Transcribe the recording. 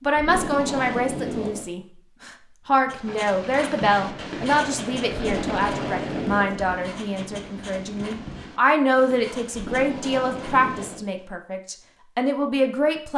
But I must go and show my bracelet to Lucy. Hark, no, there's the bell, and I'll just leave it here till after breakfast. Mind, daughter, he answered encouragingly. I know that it takes a great deal of practice to make perfect, and it will be a great pleasure